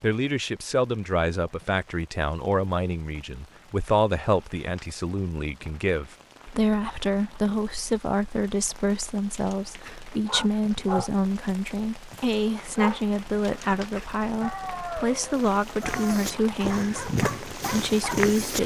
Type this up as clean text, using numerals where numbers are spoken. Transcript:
Their leadership seldom dries up a factory town or a mining region, with all the help the Anti-Saloon League can give. Thereafter, the hosts of Arthur dispersed themselves, each man to his own country. Kay, snatching a billet out of the pile, placed the log between her two hands, and she squeezed it